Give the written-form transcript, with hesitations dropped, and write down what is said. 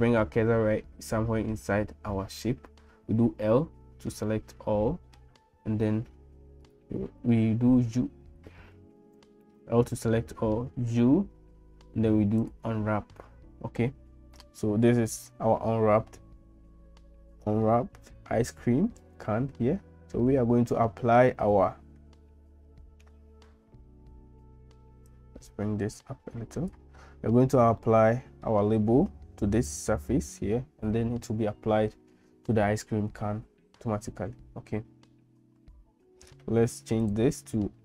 bring our cursor right somewhere inside our shape. We do L to select all, and then we do U, L to select all, U, and then we do unwrap. Okay, so this is our unwrapped ice cream can here. So we are going to apply our, let's bring this up a little. We're going to apply our label to this surface here, and then it will be applied to the ice cream can automatically. Okay, let's change this to